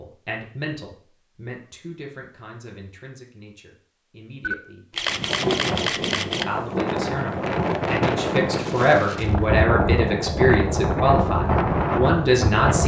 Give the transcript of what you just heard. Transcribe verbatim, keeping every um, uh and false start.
and mental meant two different kinds of intrinsic nature, immediately infallibly discernible, and each fixed forever in whatever bit of experience it qualified. One does not see